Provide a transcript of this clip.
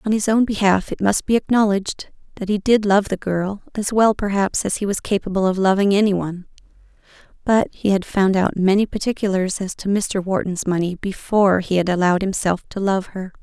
On his own behalf, it must be acknowledged that he did love the girl, as well perhaps as he was capable of loving anyone. But he had found out many particulars as to Mr. Wharton's money before he had allowed himself to love her.